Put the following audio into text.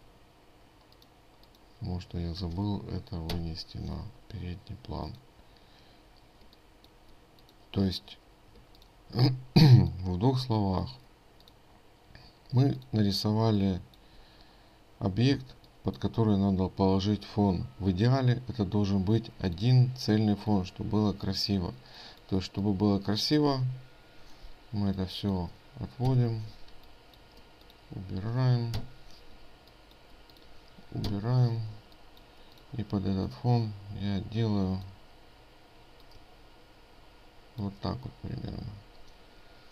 потому что я забыл это вынести на передний план. То есть в двух словах мы нарисовали объект, под который надо положить фон. В идеале это должен быть один цельный фон, чтобы было красиво. То есть, чтобы было красиво, мы это все отводим, убираем и под этот фон я делаю вот так вот примерно.